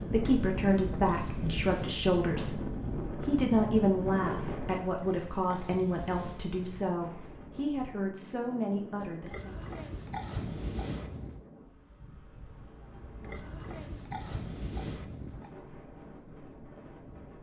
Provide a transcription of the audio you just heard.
The keeper turned his back and shrugged his shoulders. He did not even laugh at what would have caused anyone else to do so. He had heard so many utter the same.